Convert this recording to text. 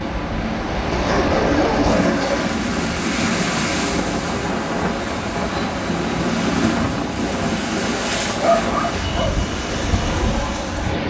(no speech)